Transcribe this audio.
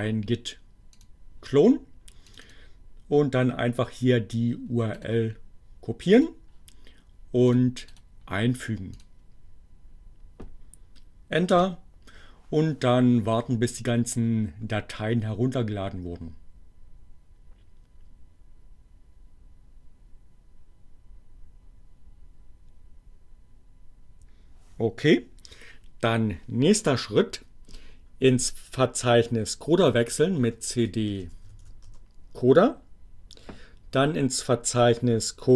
ein git clone und dann einfach hier die URL kopieren und einfügen. Enter und dann warten, bis die ganzen Dateien heruntergeladen wurden. Okay, dann nächster Schritt, ins Verzeichnis Coda wechseln mit cd Coda, dann ins Verzeichnis